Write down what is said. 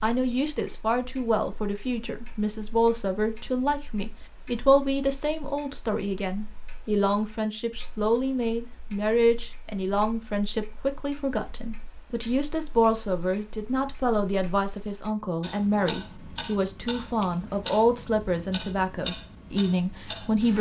I know Eustace far too well for the future Mrs. Bolsover to like me. It will be the same old story again. A long friendship slowly made marriage, and a long friendship quickly forgotten." But Eustace Bolsover did not follow the advice of his uncle and marry. He was too fond of old slippers and tobacco. Evening, when he